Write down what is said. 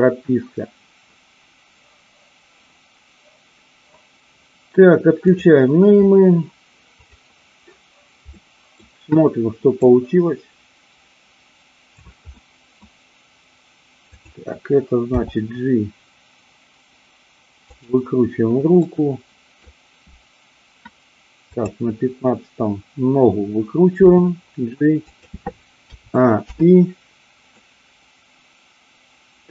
прописка. Так, отключаем. Ну и мы смотрим, что получилось. Так, это значит G. Выкручиваем руку. Так, на 15-м ногу выкручиваем. G. И